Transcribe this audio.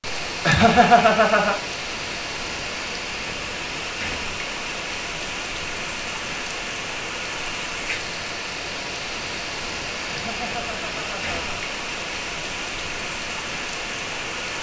(no speech)